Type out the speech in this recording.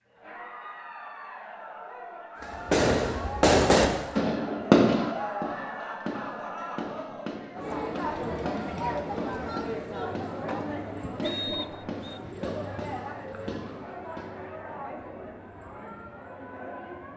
(no speech)